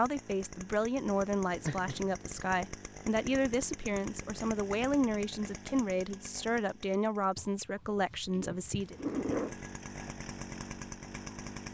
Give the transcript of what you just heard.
they faced the brilliant northern lights flashing up the sky, and that either this appearance or some of the wailing narrations of Kinraid had stirred up Daniel Robson's recollections of a sea